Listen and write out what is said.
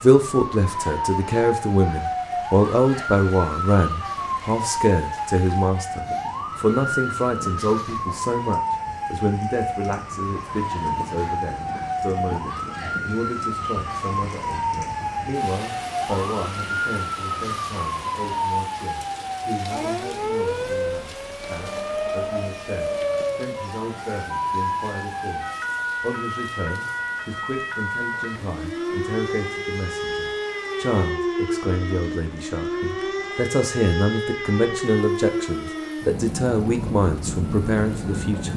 Villefort left her to the care of the women, while old Balois ran, half scared, to his master, for nothing frightens old people so much as when death relaxes its vigilance over them for a moment, in order to strike some other old man. Meanwhile, Balois had returned for the first time to old Noirtier, who, having heard the noise from the house, as he had said, sent his old servant to inquire the cause. On his return, his quick, intelligent eye interrogated the messenger. "Child," exclaimed the old lady sharply, "let us hear none of the conventional objections that deter weak minds from preparing for the future.